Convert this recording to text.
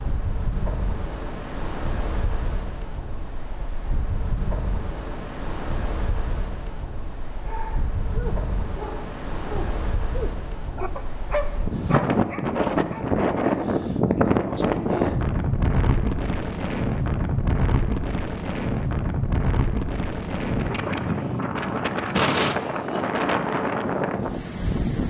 (no speech)